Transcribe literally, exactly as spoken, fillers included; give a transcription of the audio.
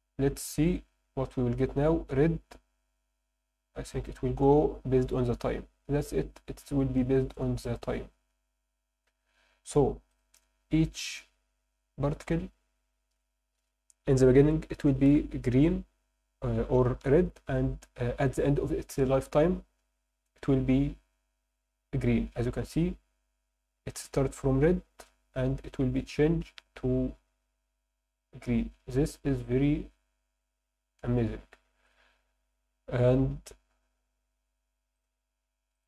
let's see what we will get now. Red, I think it will go based on the time. That's it. It will be based on the time. So each particle in the beginning it will be green uh, or red, and uh, at the end of its lifetime it will be green. As you can see, it starts from red and it will be changed to green. This is very amazing. And